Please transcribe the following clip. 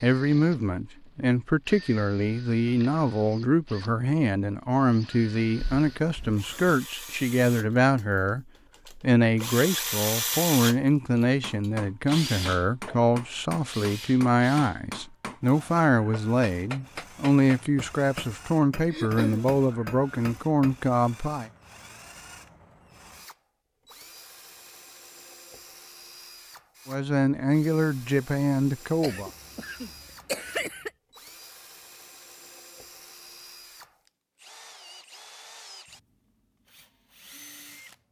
every movement, and particularly the novel droop of her hand and arm to the unaccustomed skirts she gathered about her, in a graceful forward inclination that had come to her, called softly to my eyes. No fire was laid, only a few scraps of torn paper in the bowl of a broken corn-cob pipe. Was an angular japanned coal-box.